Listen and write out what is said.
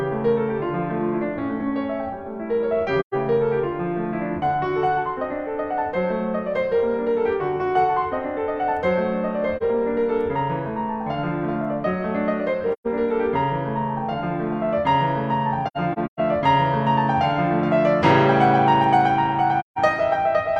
(no speech)